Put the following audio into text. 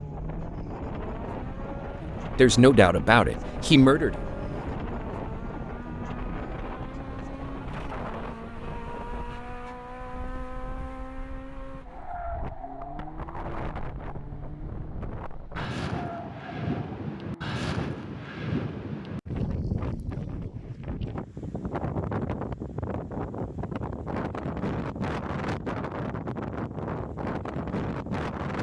There's no doubt about it. He murdered her.